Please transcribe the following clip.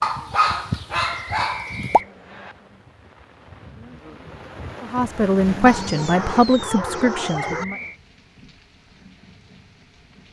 The hospital in question by public subscriptions with